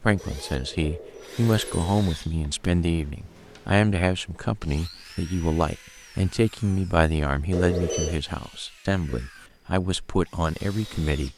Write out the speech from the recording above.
Franklin, says he, you must go home with me and spend the evening. I am to have some company that you will like. And taking me by the arm, he led me to his house. Assembly. I was put on every committee